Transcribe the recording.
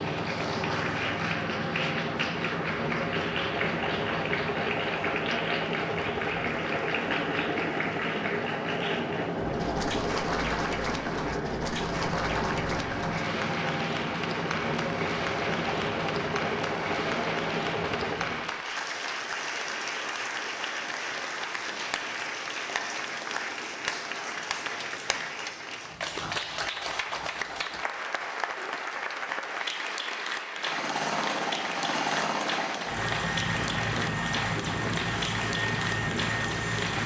(no speech)